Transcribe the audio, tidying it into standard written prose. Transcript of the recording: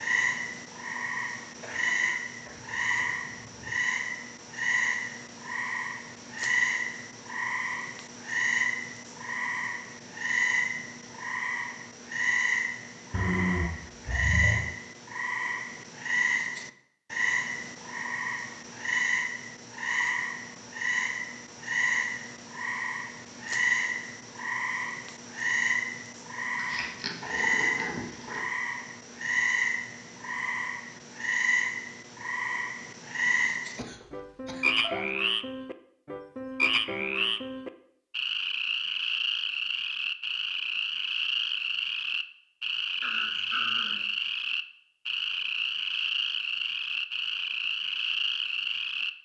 (no speech)